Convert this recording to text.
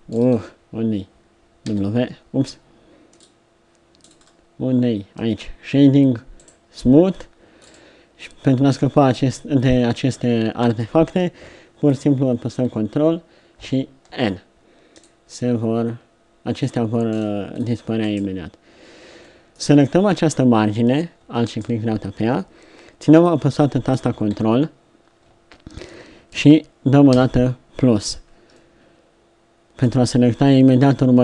Onni. Oops. Onni. Shading smooth. Pentru a scăpa de aceste artefacte, pur și simplu apăsăm Ctrl și N. Acestea vor dispărea imediat. Selectăm această margine, alt și click dreapta pe ea, ținem apăsată tasta Ctrl și dăm o dată plus. Pentru a selecta imediat